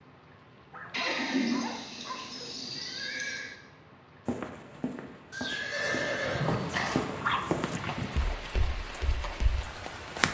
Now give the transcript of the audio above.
(no speech)